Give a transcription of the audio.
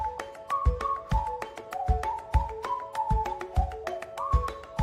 (no speech)